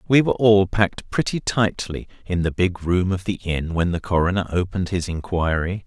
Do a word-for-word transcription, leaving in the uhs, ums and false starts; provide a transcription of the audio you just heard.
We were all packed pretty tightly in the big room of the inn when the coroner opened his inquiry.